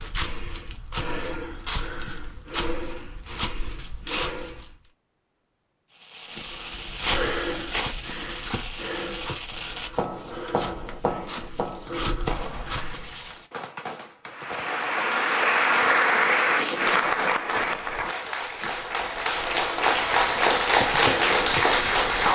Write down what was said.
(no speech)